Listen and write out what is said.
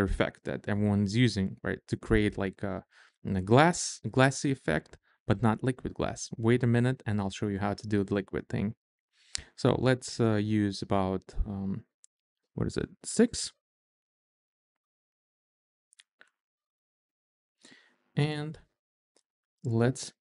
effect that everyone's using, right? To create like a glassy effect, but not liquid glass. Wait a minute and I'll show you how to do the liquid thing. So let's use about, 6? And let's